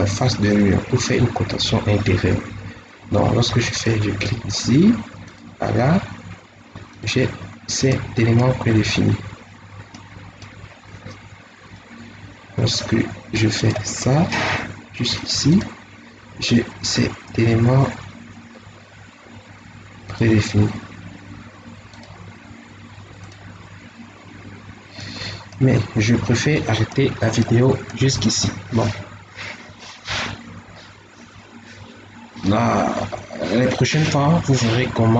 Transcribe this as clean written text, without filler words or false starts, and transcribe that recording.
face de lui pour faire une cotation intérieure. Donc lorsque je clique ici, voilà, j'ai cet élément prédéfini. Lorsque je fais ça, jusqu'ici, j'ai cet élément prédéfini. Mais je préfère arrêter la vidéo jusqu'ici. Bon. Là, les prochaines fois, vous verrez comment